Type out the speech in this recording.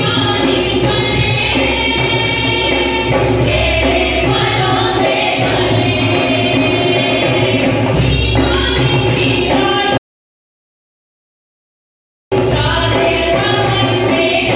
(no speech)